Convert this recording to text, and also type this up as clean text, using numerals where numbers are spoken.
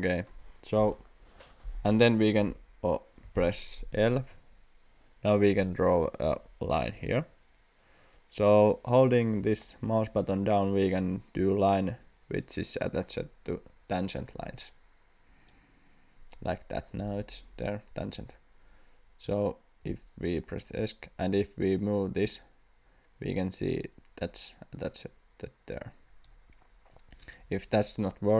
Okay, so and then we can press L. Now we can draw a line here. So holding this mouse button down, we can do line which is attached to tangent lines. Like that. Now it's there, tangent. So if we press ESC and if we move this, we can see that's attached there. If that's not working,